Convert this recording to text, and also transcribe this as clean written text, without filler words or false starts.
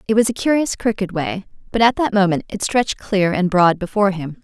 It was a curious, crooked way, but at that moment it stretched clear and broad before him.